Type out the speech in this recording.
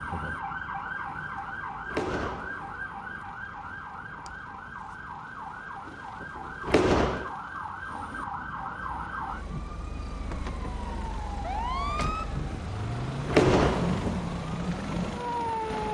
(no speech)